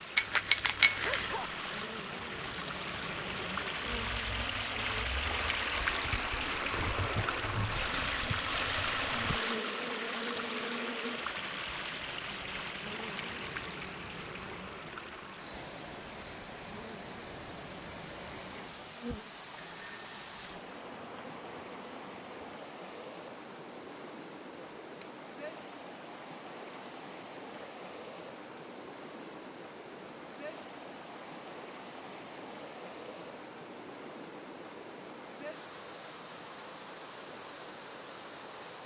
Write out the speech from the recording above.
(no speech)